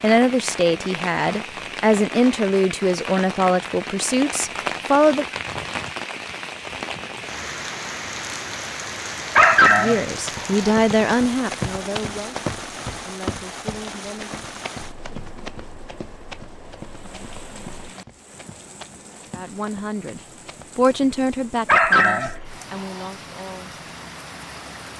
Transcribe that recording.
In another state he had, as an interlude to his ornithological pursuits, followed the years. He died there unhappy, although wealthy, and likely feeling condemned. At 100, fortune turned her back upon us, and we lost all.